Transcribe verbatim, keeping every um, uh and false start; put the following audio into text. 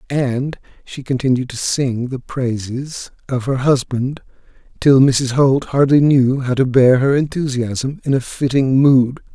and she continued to sing the praises of her husband till Missus Holt hardly knew how to bear her enthusiasm in a fitting mood.